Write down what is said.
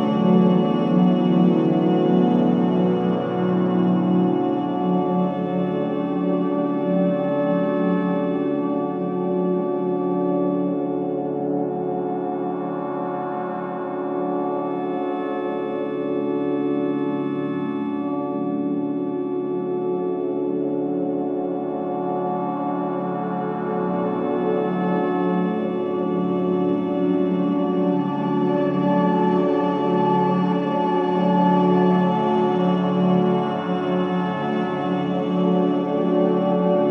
(no speech)